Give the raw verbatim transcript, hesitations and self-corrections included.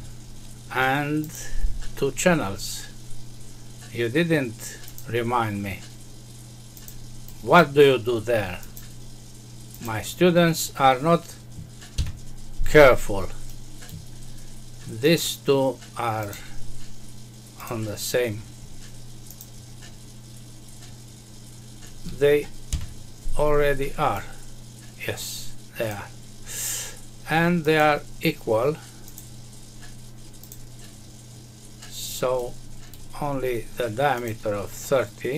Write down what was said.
and two channels. You didn't remind me. What do you do there? My students are not careful. These two are on the same. They already are. Yes, they are. And they are equal. So only the diameter of thirty